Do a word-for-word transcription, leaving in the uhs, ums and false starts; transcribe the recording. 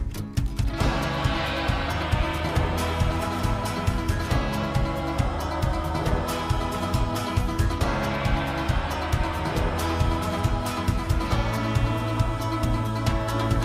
(no speech)